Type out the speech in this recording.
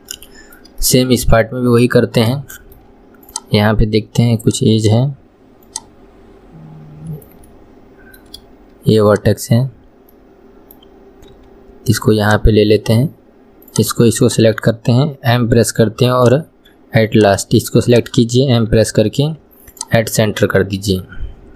Same इस part में भी वही करते हैं। यहाँ पे देखते हैं कुछ एज है, ये वर्टेक्स है, इसको यहाँ पे ले लेते हैं, इसको सेलेक्ट करते हैं, एम प्रेस करते हैं और एट लास्ट इसको सेलेक्ट कीजिए, एम प्रेस करके एट सेंटर कर दीजिए।